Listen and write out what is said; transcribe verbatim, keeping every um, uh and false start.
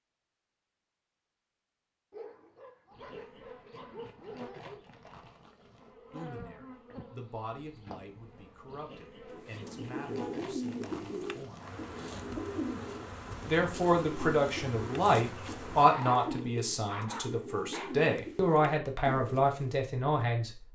Luminary. The body of light would be corrupted, and its matter would receive a new form. Therefore the production of light ought not to be assigned to the first day. If you or I had the power of life and death in our hands,